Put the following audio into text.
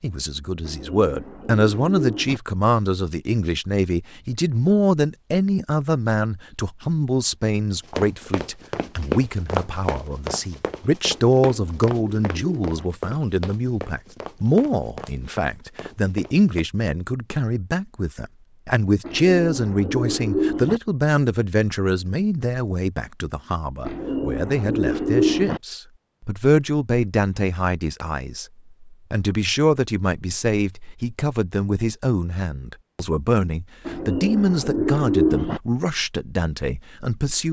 He was as good as his word, and as one of the chief commanders of the English navy, he did more than any other man to humble Spain's great fleet and weaken her power on the sea. Rich stores of gold and jewels were found in the mule packs, more, in fact, than the English men could carry back with them. And with cheers and rejoicing, the little band of adventurers made their way back to the harbor, where they had left their ships. But Virgil bade Dante hide his eyes, and to be sure that he might be saved, he covered them with his own hand. Were burning, the demons that guarded them rushed at Dante and pursued